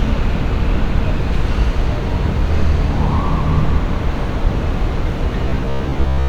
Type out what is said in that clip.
(no speech)